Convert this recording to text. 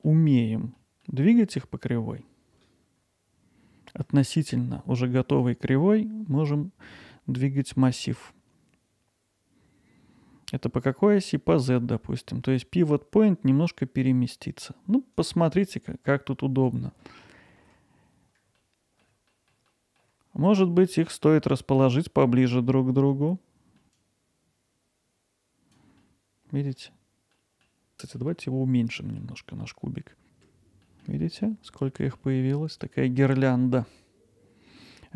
умеем двигать их по кривой, относительно уже готовой кривой можем двигать массив. Это по какой оси? По Z, допустим. То есть pivot point немножко переместится. Ну, посмотрите, как тут удобно. Может быть, их стоит расположить поближе друг к другу. Видите? Кстати, давайте его уменьшим немножко, наш кубик. Видите, сколько их появилось? Такая гирлянда.